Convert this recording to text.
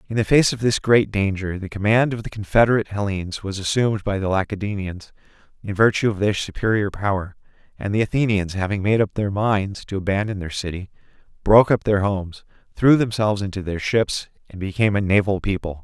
In the face of this great danger, the command of the Confederate Hellenes was assumed by the Lacedaemonians in virtue of their superior power, and the Athenians, having made up their minds to abandon their city, broke up their homes, threw themselves into their ships, and became a naval people.